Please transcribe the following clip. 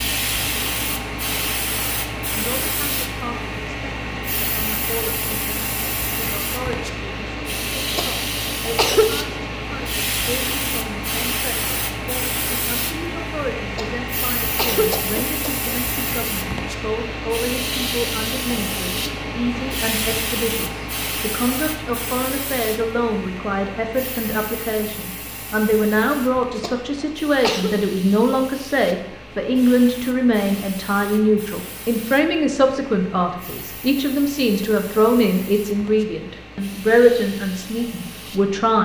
And all the kinds of carpets on the wall of the storage easy and expeditious. The conduct of foreign affairs alone required effort and application, and they were now brought to such a situation that it was no longer safe for England to remain entirely neutral. In framing the subsequent articles, eeach of them seems to have thrown in its ingredient. Brereton and Smeaton were tried.